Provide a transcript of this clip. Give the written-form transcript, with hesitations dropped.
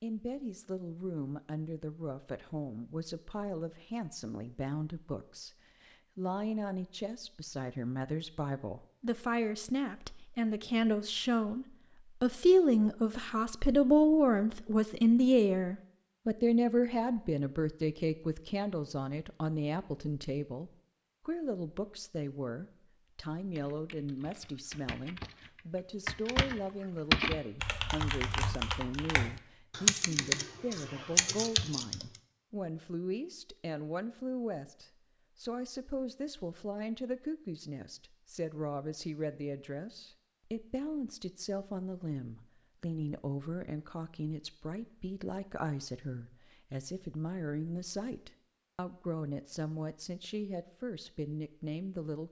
In Betty's little room under the roof at home was a pile of handsomely bound books, lying on a chest beside her mother's Bible. The fire snapped and the candles shone. A feeling of hospitable warmth was in the air. But there never had been a birthday cake with candles on it on the Appleton table. Queer little books they were, time-yellowed and musty-smelling, but to story-loving little Betty, hungry for something new, these seemed a veritable gold mine. One flew east and one flew west, so I suppose this will fly into the cuckoo's nest, said Rob as he read the address. It balanced itself on the limb, leaning over and cocking its bright bead-like eyes at her, as if admiring the sight. Outgrown it somewhat since she had first been nicknamed the little